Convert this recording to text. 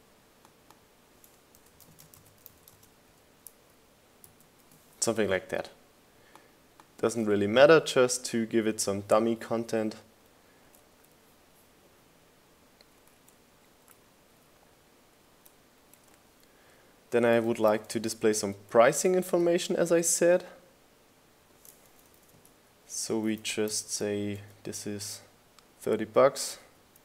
Something like that. Doesn't really matter, just to give it some dummy content. Then I would like to display some pricing information, as I said. So we just say this is $30.